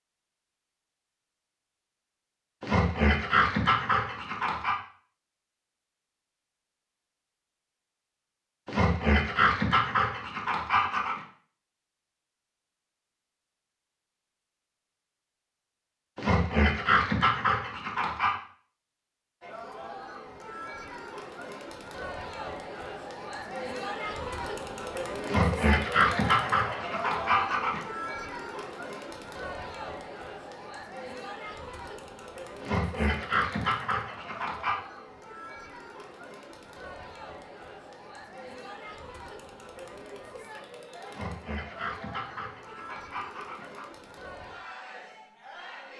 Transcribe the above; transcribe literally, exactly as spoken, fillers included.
(no speech)